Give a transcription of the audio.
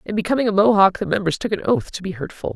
In becoming a Mohawk, the members took an oath to be hurtful.